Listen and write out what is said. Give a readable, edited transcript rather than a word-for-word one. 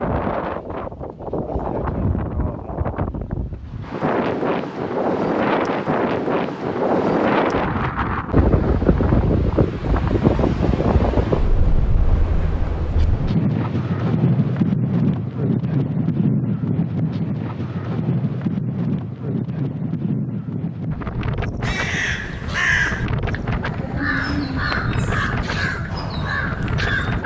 Exactly, probably.